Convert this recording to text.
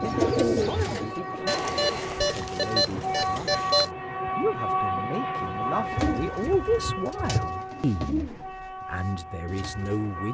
You have been making love to me all this while, and there is no wind.